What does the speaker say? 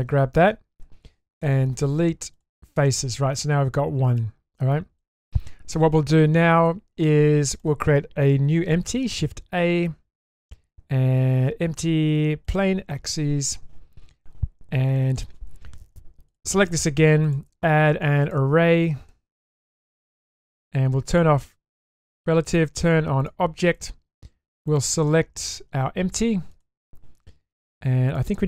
I grab that and delete faces, right? So now we've got one, all right? So what we'll do now is we'll create a new empty, Shift A, and empty plane axes, and select this again, add an array, and we'll turn off relative, turn on object. We'll select our empty, and I think we